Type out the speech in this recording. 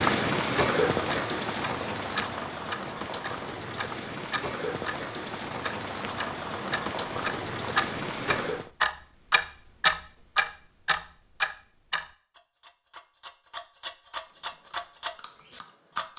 (no speech)